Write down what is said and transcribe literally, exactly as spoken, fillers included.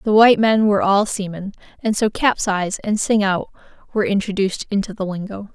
The white men were all seamen, and so capsize and sing out were introduced into the lingo.